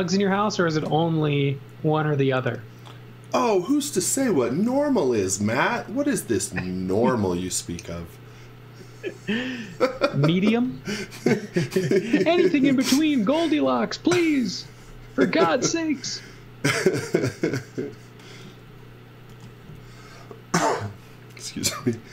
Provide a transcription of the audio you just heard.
bugs in your house, or is it only one or the other? Oh, who's to say what normal is, Matt? What is this normal you speak of? Medium? Anything in between, Goldilocks, please! For God's sakes! Excuse me.